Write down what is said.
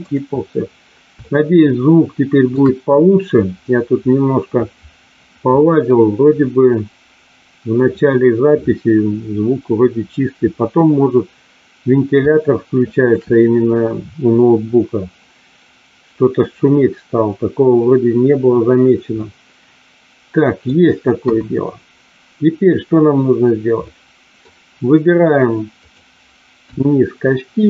и после. Надеюсь, звук теперь будет получше. Я тут немножко полазил, вроде бы в начале записи звук вроде чистый, потом может вентилятор включается именно у ноутбука. Что-то шуметь стал, такого вроде не было замечено. Так, есть такое дело. Теперь что нам нужно сделать? Выбираем низ качки.